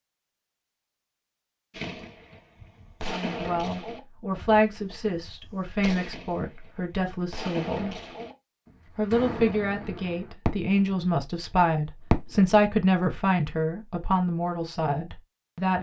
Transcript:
Well, where flag subsist, or fame export her deathless syllable. Her little figure at the gate the angels must have spied, since I could never find her upon the mortal side. That